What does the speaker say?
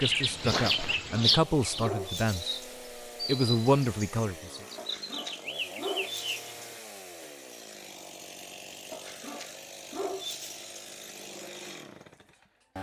orchestra struck up, and the couple started to dance. It was a wonderfully colourful scene.